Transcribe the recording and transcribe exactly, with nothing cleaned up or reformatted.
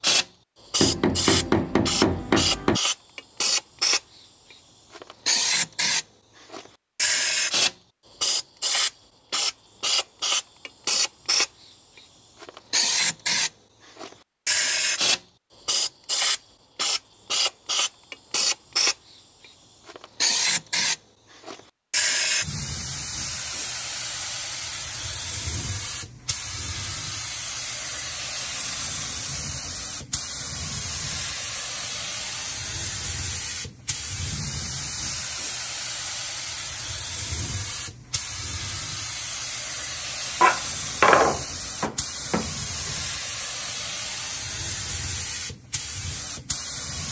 (no speech)